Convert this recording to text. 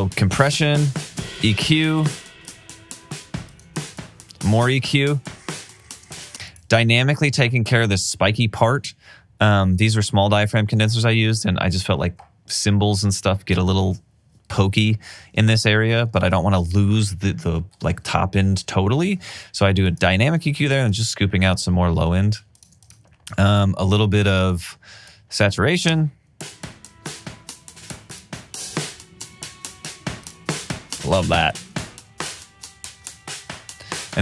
compression, EQ, more EQ. Dynamically taking care of this spiky part. These are small diaphragm condensers I used, and I just felt like cymbals and stuff get a little pokey in this area, but I don't want to lose the like top end totally. So I do a dynamic EQ there and just scooping out some more low end. A little bit of saturation. Love that.